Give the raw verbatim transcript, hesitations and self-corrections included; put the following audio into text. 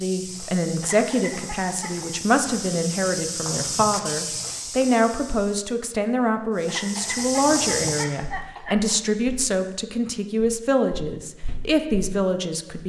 and an executive capacity which must have been inherited from their father, they now propose to extend their operations to a larger area and distribute soap to contiguous villages, if these villages could be